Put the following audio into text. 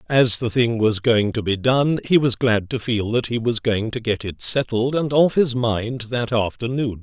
As the thing was going to be done, he was glad to feel that he was going to get it settled and off his mind that afternoon.